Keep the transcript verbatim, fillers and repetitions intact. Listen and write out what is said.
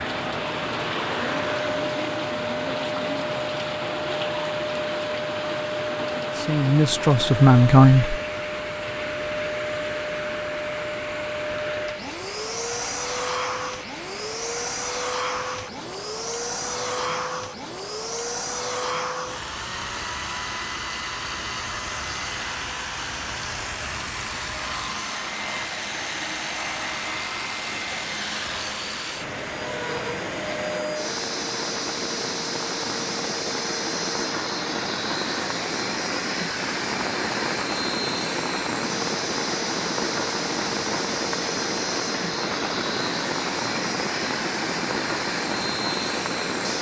Seeing mistrust of mankind.